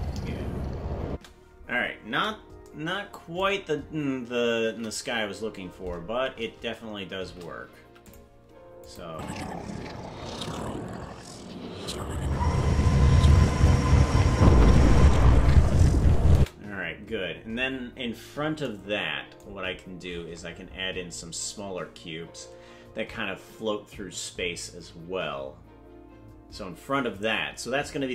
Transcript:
Alright, not quite the sky I was looking for, but it definitely does work. So... Alright, good. And then in front of that, what I can do is I can add in some smaller cubes that kind of float through space as well. So in front of that, so that's going to be